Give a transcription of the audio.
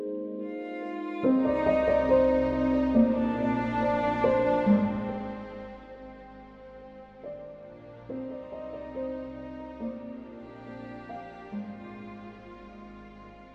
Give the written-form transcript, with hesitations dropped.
(no speech)